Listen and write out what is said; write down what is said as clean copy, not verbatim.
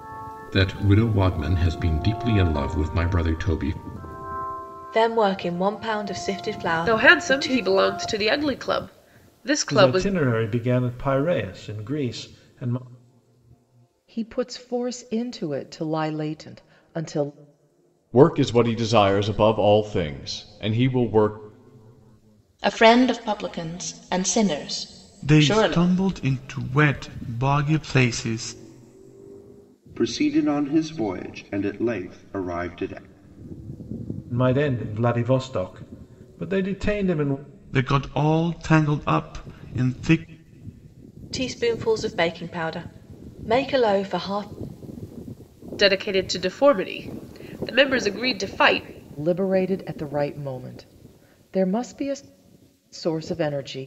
That Widow Wadman has been deeply in love with my brother Toby. Them work in 1 pound of sifted flour. Though handsome, he belonged to the ugly club. This club was... His itinerary began at Piraeus in Greece, and... He puts force into it to lie latent, until... Work is what he desires above all things, and he will work... A friend of publicans and sinners. They stumbled into wet, boggy places. Proceeded on his voyage, and at length arrived at... Might end in Vladivostok, but they detained him in... They got all tangled up in thick... Teaspoonfuls of baking powder. Make a loaf for half... Dedicated to deformity. The members agreed to fight. Liberated at the right moment. There must be a source of energy